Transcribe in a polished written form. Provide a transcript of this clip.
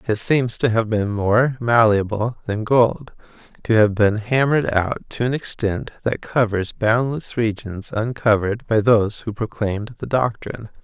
It seems to have been more malleable than gold, to have been hammered out to an extent that covers boundless regions uncovered by those who proclaimed the doctrine.